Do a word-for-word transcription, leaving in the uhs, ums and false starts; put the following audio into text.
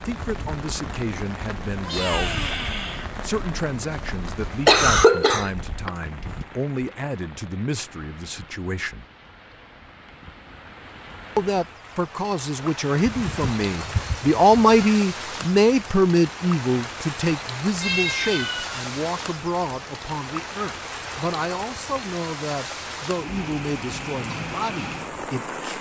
Secret on this occasion had been, well, certain transactions that leaked out from time to time only added to the mystery of the situation. That for causes which are hidden from me, the Almighty may permit evil to take visible shape and walk abroad upon the earth. But I also know that though evil may destroy my body, it